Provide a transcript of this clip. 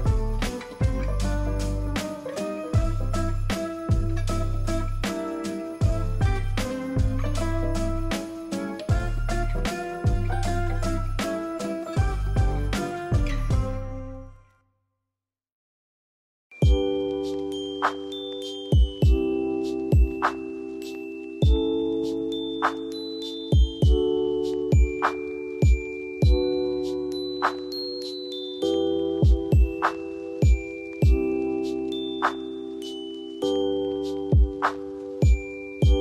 (no speech)